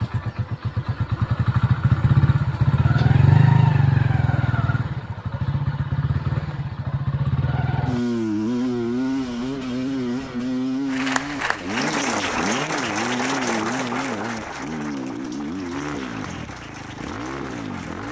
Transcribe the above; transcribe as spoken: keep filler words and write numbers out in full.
(no speech)